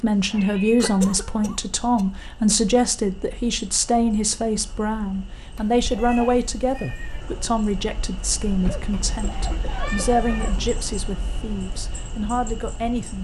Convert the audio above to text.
mentioned her views on this point to Tom and suggested that he should stain his face brown and they should run away together, but Tom rejected the scheme with contempt, observing that gypsies were thieves and hardly got anything